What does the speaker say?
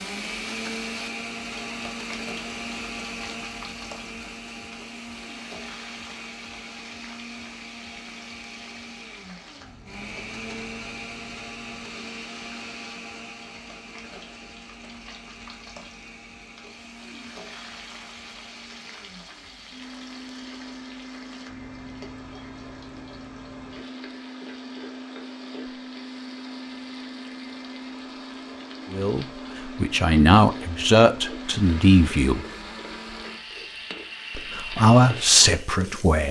Will, which I now exert to leave you our separate way.